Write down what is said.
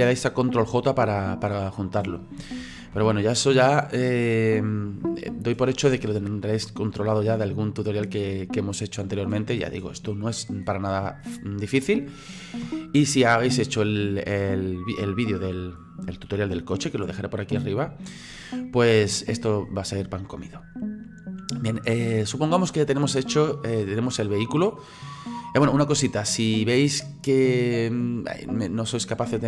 Le dais a Control J para juntarlo. Pero bueno, ya eso ya doy por hecho de que lo tendréis controlado ya de algún tutorial que hemos hecho anteriormente. Ya digo, esto no es para nada difícil. Y si habéis hecho el vídeo del tutorial del coche, que lo dejaré por aquí arriba, pues esto va a ser pan comido. Bien, supongamos que ya tenemos hecho, tenemos el vehículo. Bueno, una cosita, si veis que no sois capaces de